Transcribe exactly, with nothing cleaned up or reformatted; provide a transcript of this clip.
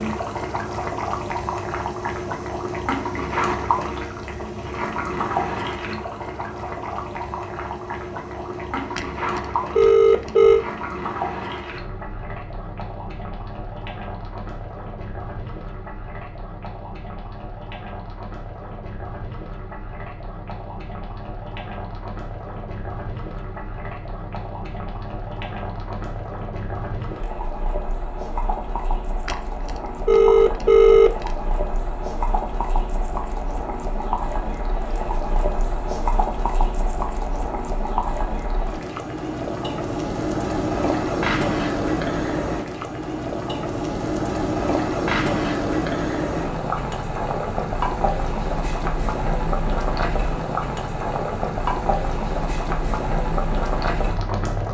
(no speech)